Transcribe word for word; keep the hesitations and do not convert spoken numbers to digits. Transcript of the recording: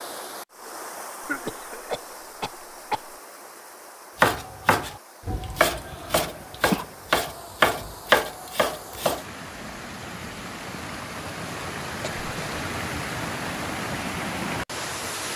(no speech)